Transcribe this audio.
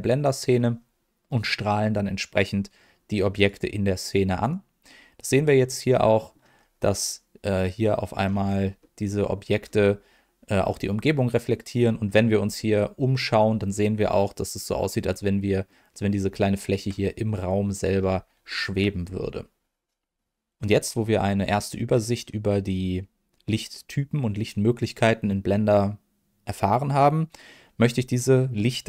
Blender-Szene und strahlen dann entsprechend die Objekte in der Szene an. Das sehen wir jetzt hier auch, dass hier auf einmal diese Objekte auch die Umgebung reflektieren. Und wenn wir uns hier umschauen, dann sehen wir auch, dass es so aussieht, als wenn diese kleine Fläche hier im Raum selber schweben würde. Und jetzt, wo wir eine erste Übersicht über die Lichttypen und Lichtmöglichkeiten in Blender erfahren haben, möchte ich diese Lichter